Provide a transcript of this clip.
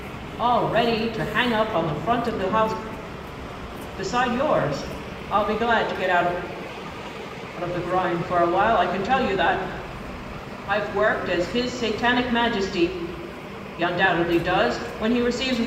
all ready to hang up on the front of the house beside yours. I'll be glad to get out of the grind for a while, I can tell you that. I've worked as His Satanic Majesty, he undoubtedly does, when he receives